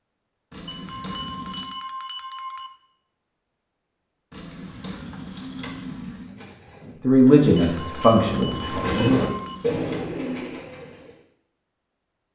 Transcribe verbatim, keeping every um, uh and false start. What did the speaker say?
The religion of his functionist.